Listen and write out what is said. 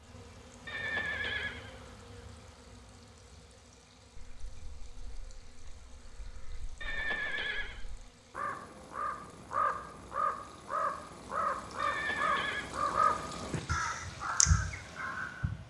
(no speech)